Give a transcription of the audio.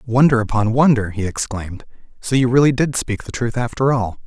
"Wonder upon wonder!" he exclaimed. "So you really did speak the truth after all."